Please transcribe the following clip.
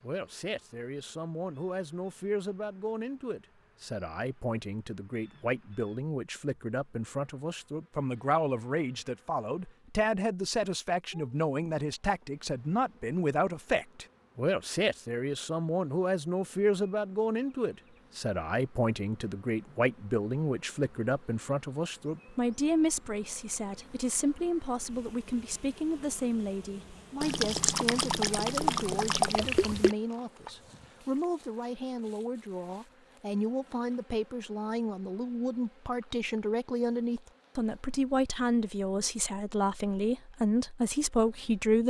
"Well said, there is someone who has no fears about going into it," said I, pointing to the great white building which flickered up in front of us. From the growl of rage that followed, Tad had the satisfaction of knowing that his tactics had not been without effect. "Well said, there is someone who has no fears about going into it," said I, pointing to the great white building which flickered up in front of us. "My dear Miss Brace," he said, "it is simply impossible that we can be speaking of the same lady." "My desk stands at the right of the door as you enter from the main office. Remove the right-hand lower drawer, and you will find the papers lying on the little wooden partition directly underneath." "On that pretty white hand of yours," he said laughingly, and, as he spoke, he drew the